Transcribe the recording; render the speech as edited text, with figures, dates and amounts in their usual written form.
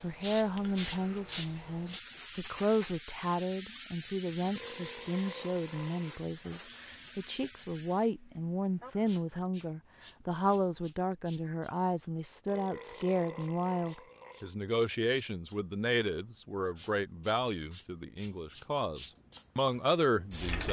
Her hair hung in tangles from her head. Her clothes were tattered, and through the rents her skin showed in many places. Her cheeks were white and worn thin with hunger. The hollows were dark under her eyes, and they stood out scared and wild. His negotiations with the natives were of great value to the English cause. Among other desires,